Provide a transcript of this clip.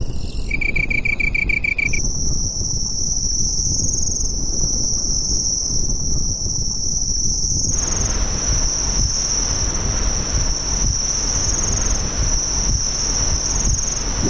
(no speech)